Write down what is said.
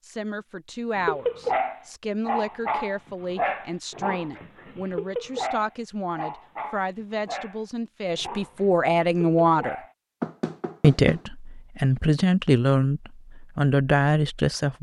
Simmer for 2 hours. Skim the liquor carefully and strain it. When a richer stock is wanted, fry the vegetables and fish before adding the water. And presently learned under dire stress of